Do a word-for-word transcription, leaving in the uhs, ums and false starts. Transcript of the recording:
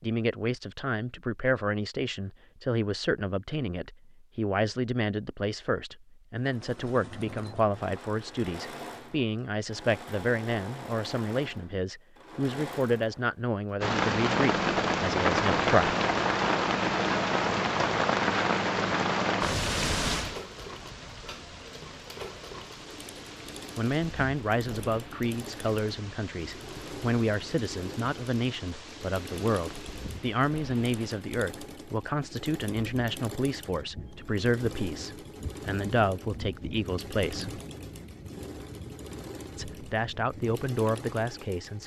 deeming it waste of time to prepare for any station till he was certain of obtaining it, he wisely demanded the place first, and then set to work to become qualified for its duties, being, I suspect, the very man, or some relation of his, who is recorded as not knowing whether he could read Greek, as he has never tried. When mankind rises above creeds, colors, and countries, when we are citizens not of a nation, but of the world, the armies and navies of the earth will constitute an international police force to preserve the peace, and the dove will take the eagle's place. Dashed out the open door of the glass case and